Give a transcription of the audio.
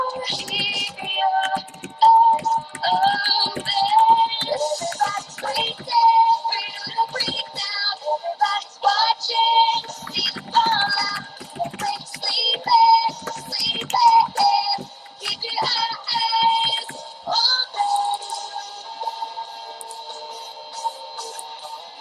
(no speech)